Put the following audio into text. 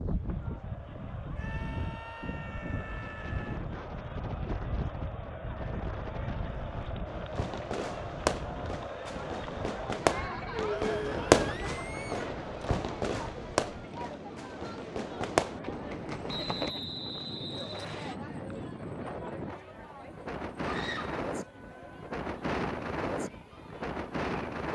(no speech)